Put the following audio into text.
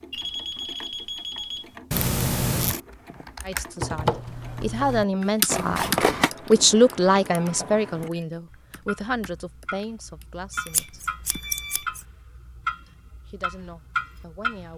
Right to side. It had an immense eye, which looked like a hemispherical window, with hundreds of panes of glass in it. He doesn't know, but when he